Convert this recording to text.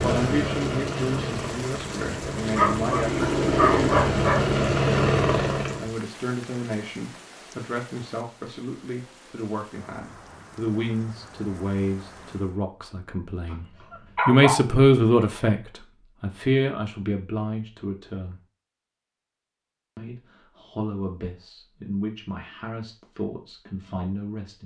And with a stern determination, addressed himself resolutely to the work in hand. To the winds, to the waves, to the rocks I complain. You may suppose with what effect. I fear I shall be obliged to return. Hollow abyss in which my harassed thoughts can find no rest.